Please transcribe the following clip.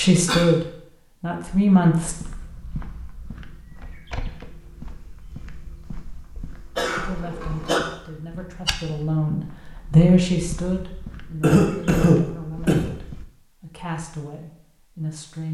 She stood, not 3 months. People left untouched, never trusted alone. There she stood in the of her womanhood, a castaway in a strange